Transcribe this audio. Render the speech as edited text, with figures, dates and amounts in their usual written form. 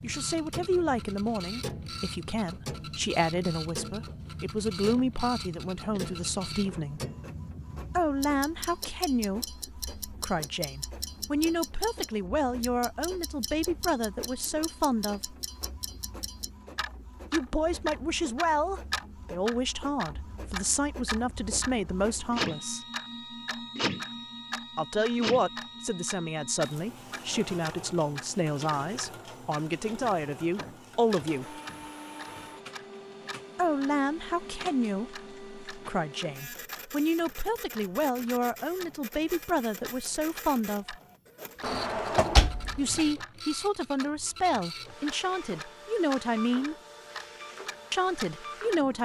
You shall say whatever you like in the morning, if you can," she added in a whisper. It was a gloomy party that went home through the soft evening. "Oh, Lamb, how can you?" cried Jane, "when you know perfectly well you're our own little baby brother that we're so fond of." "You boys might wish as well." They all wished hard, for the sight was enough to dismay the most heartless. "I'll tell you what," said the Psammead suddenly, shooting out its long snail's eyes. "I'm getting tired of you, all of you." "Oh, Lamb, how can you?" cried Jane, "when you know perfectly well you're our own little baby brother that we're so fond of. You see, he's sort of under a spell, enchanted, you know what I mean. Enchanted, you know what